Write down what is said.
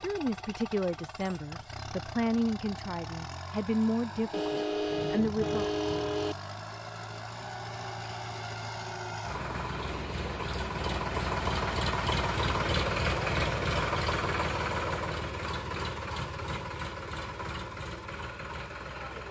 During this particular December, the planning and contriving had been more difficult, and the result...